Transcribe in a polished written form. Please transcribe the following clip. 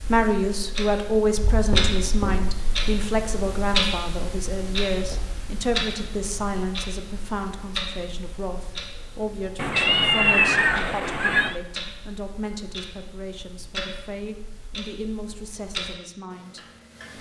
Marius, who had always present to his mind the inflexible grandfather of his early years, interpreted this silence as a profound concentration of wrath, obvious from which he hot conflict, and augmented his preparations for the fray in the inmost recesses of his mind.